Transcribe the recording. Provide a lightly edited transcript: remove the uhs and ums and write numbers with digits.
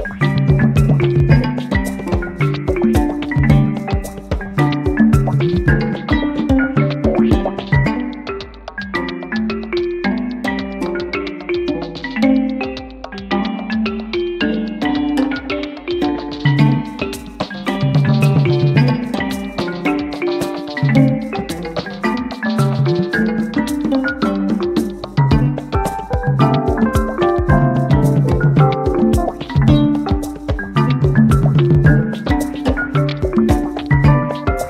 (no speech)